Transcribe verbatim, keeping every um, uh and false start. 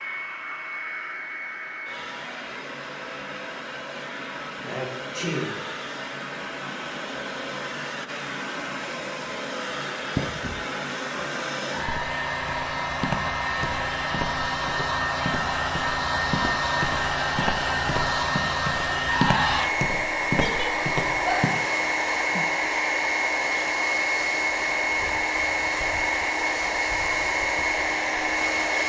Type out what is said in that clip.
F two.